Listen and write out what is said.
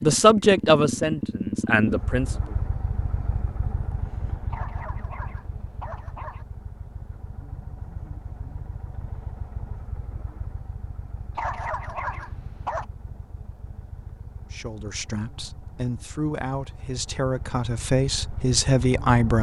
The subject of a sentence and the principle. Shoulder straps, and throughout his terracotta face, his heavy eyebrows.